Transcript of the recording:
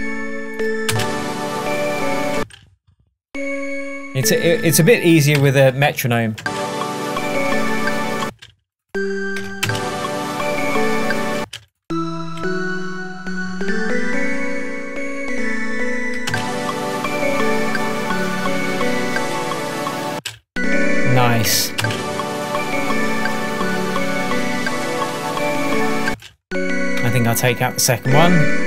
It's a bit easier with a metronome. Nice. I think I'll take out the second one.